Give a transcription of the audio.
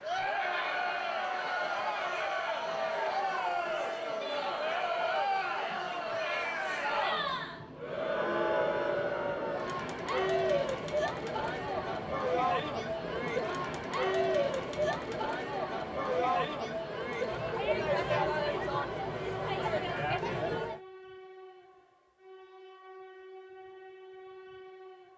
(no speech)